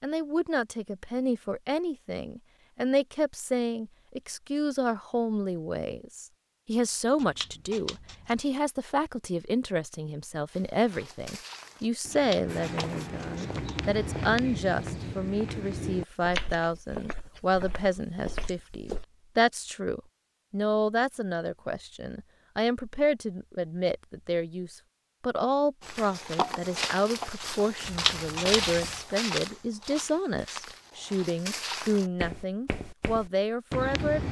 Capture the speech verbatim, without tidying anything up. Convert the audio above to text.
and they would not take a penny for anything, and they kept saying, "Excuse our homely ways." He has so much to do, and he has the faculty of interesting himself in everything. You say, Levin went on, that it's unjust for me to receive five thousand while the peasant has fifty. That's true. No, that's another question. I am prepared to admit that they're useful. But all profit that is out of proportion to the labor expended is dishonest. Shooting, doing nothing, while they are forever at